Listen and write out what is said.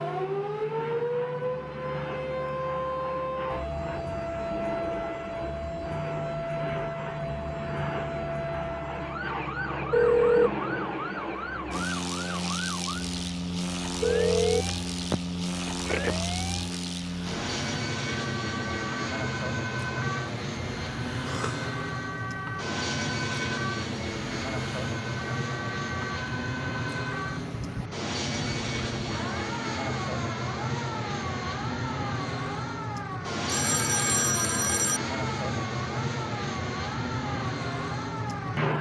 (no speech)